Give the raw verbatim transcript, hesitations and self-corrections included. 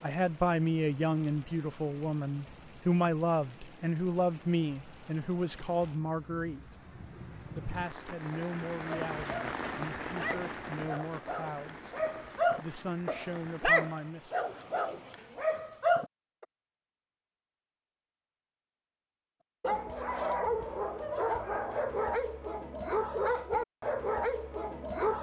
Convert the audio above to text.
I had by me a young and beautiful woman, whom I loved, and who loved me, and who was called Marguerite. The past had no more reality, and the future no more clouds. The sun shone upon my mistress.